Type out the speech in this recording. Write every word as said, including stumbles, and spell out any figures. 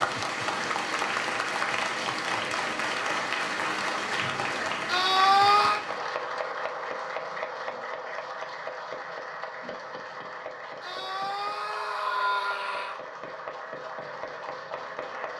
(no speech)